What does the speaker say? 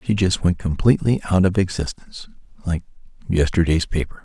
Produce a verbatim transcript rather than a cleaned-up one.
She just went completely out of existence, like yesterday's paper.